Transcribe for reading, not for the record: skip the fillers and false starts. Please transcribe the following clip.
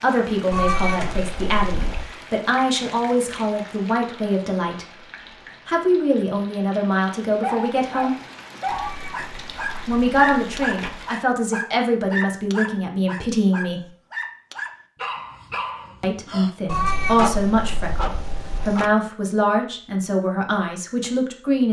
Other people may call that place the Avenue, but I shall always call it the White Way of Delight. Have we really only another mile to go before we get home? When we got on the train, I felt as if everybody must be looking at me and pitying me. Light and thin, also much freckled. Her mouth was large, and so were her eyes, which looked green